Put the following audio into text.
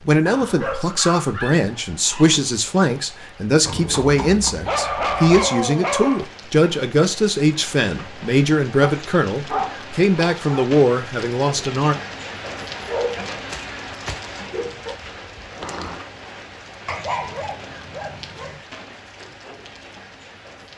When an elephant plucks off a branch and swishes his flanks, and thus keeps away insects, he is using a tool. Judge Augustus H. Fenn, Major and Brevet Colonel, came back from the war having lost an arm.